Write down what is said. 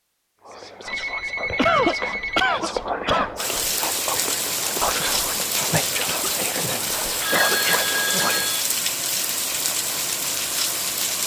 (no speech)